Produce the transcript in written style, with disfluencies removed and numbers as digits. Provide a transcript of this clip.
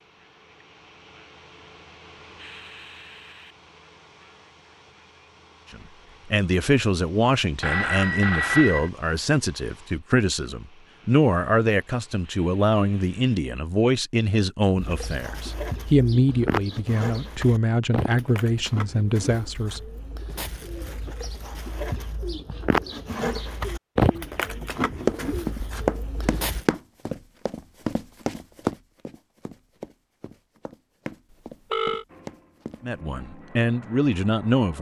And the officials at Washington and in the field are sensitive to criticism, nor are they accustomed to allowing the Indian a voice in his own affairs. He immediately began to imagine aggravations and disasters. Met one, and really did not know of